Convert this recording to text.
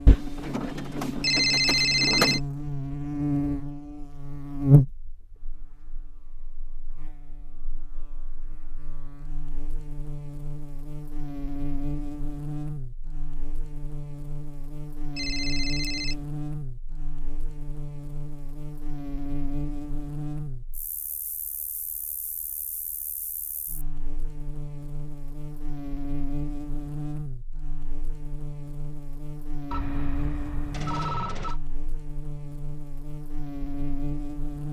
(no speech)